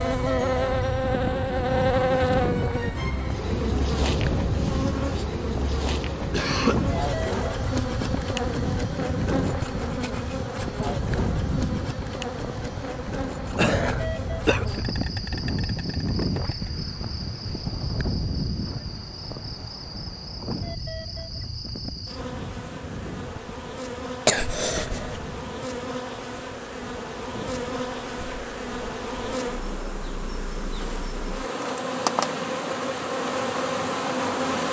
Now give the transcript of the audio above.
(no speech)